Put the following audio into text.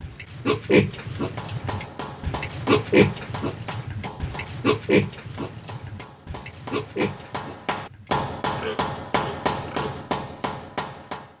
(no speech)